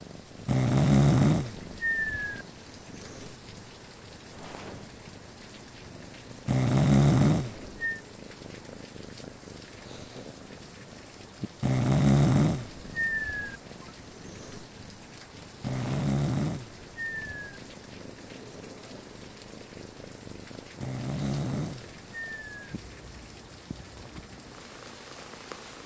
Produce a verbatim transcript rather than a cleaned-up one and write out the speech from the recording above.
(no speech)